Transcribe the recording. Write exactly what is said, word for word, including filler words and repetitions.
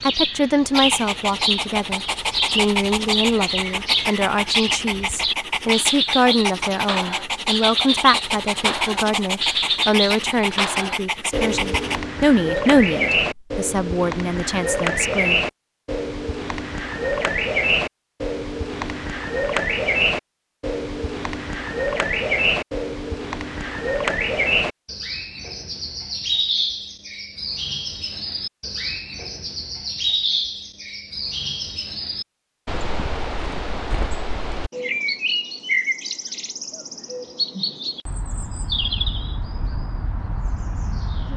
I pictured them to myself walking together, lingeringly and lovingly, under arching trees, in a sweet garden of their own, and welcomed back by their faithful gardener on their return from some brief excursion. No need, no need, the sub-warden and the chancellor exclaimed.